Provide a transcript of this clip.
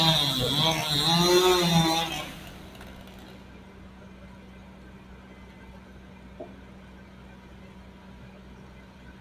(no speech)